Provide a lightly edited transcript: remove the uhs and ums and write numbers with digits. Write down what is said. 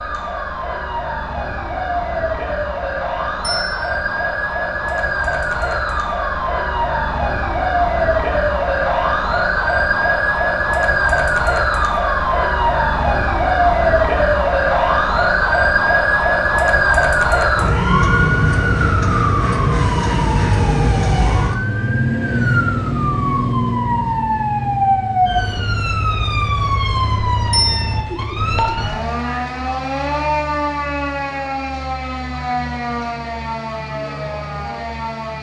(no speech)